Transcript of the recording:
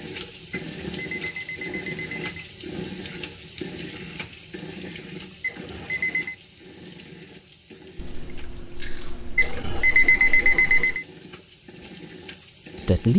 That